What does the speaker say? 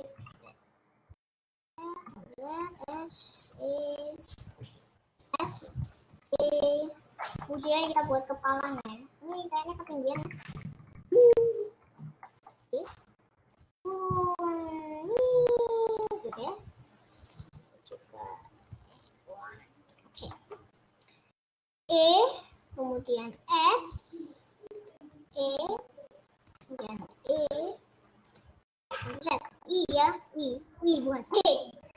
Kemudian kita buat kepalanya. Ini kayaknya ketinggian. Gitu ya. Juga. Oke. E, kemudian S, E, kemudian E, Z, I ya, I bukan E.